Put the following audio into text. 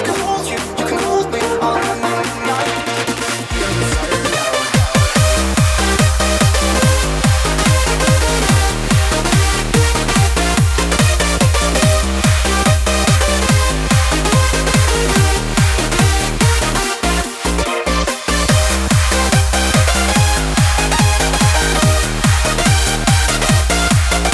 (no speech)